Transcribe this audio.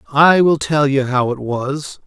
I will tell you how it was.